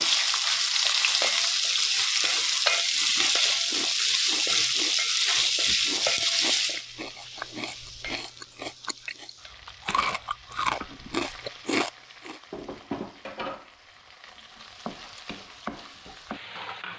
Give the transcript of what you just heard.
(no speech)